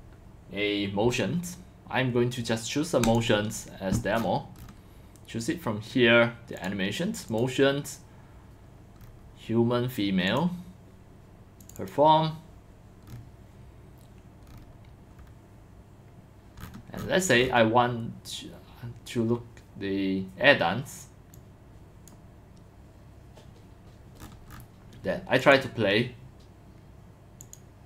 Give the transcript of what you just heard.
a motions. I'm going to just choose the motions as demo. Choose it from here, the animations, motions, human female, perform. And let's say I want to look the air dance that I try to play.